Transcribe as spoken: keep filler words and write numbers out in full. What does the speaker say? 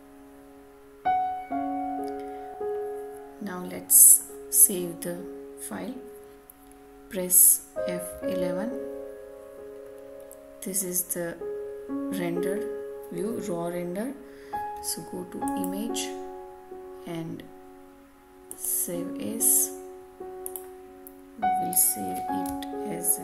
Now let's save the file. Press F eleven. This is the rendered view, raw render. So go to image and save as. We will save it as